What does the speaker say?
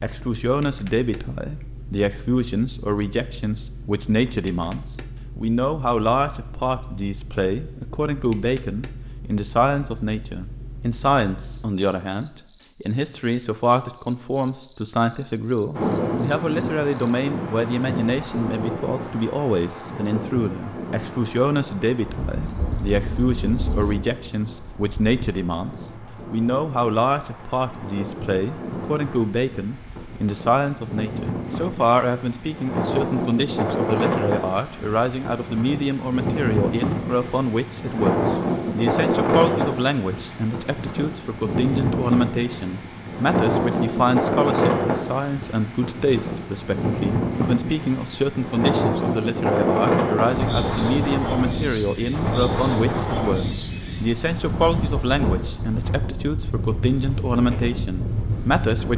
Exclusiones debitae, the exclusions or rejections which nature demands. We know how large a part these play, according to Bacon, in the science of nature. In science, on the other hand, in history so far as it conforms to scientific rule, we have a literary domain where the imagination may be thought to be always an intruder. Exclusiones debitae, the exclusions or rejections which nature demands. We know how large a part these play, according to Bacon, in the science of nature. So far I have been speaking of certain conditions of the literary art arising out of the medium or material in or upon which it works. The essential qualities of language and its aptitudes for contingent ornamentation, matters which define scholarship as science and good taste, respectively. I have been speaking of certain conditions of the literary art arising out of the medium or material in or upon which it works. The essential qualities of language and its aptitudes for contingent ornamentation, matters which